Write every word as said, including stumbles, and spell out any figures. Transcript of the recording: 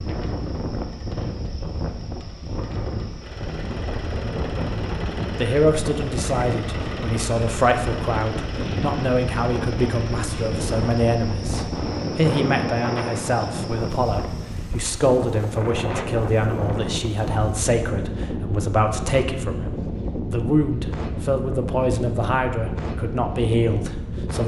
The hero stood undecided when he saw the frightful cloud, not knowing how he could become master over so many enemies. Here he met Diana herself with Apollo, who scolded him for wishing to kill the animal that she had held sacred and was about to take it from him. The wound, filled with the poison of the Hydra, could not be healed, so